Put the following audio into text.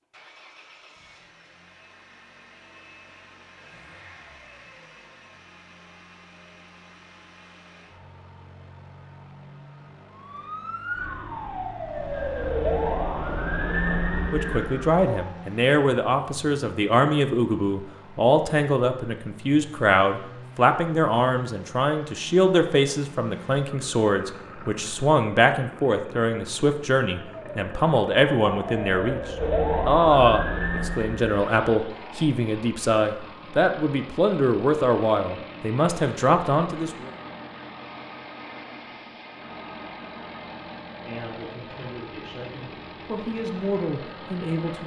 which quickly dried him. And there were the officers of the army of Ugubu, all tangled up in a confused crowd, flapping their arms and trying to shield their faces from the clanking swords, which swung back and forth during the swift journey and pummeled everyone within their reach. "Ah!" exclaimed General Apple, heaving a deep sigh. "That would be plunder worth our while. They must have dropped onto this road." And will continue to be exciting, for he is mortal and able to